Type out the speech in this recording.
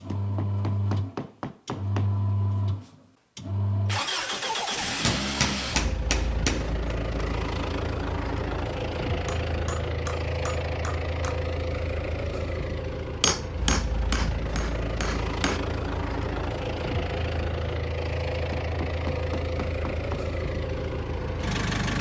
(no speech)